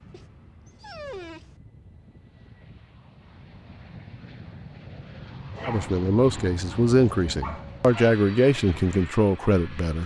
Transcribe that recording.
Establishment in most cases was increasing. Large aggregation can control credit better.